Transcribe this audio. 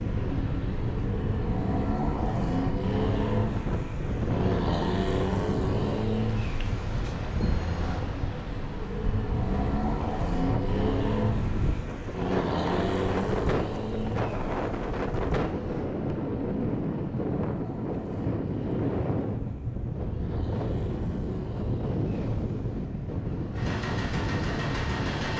(no speech)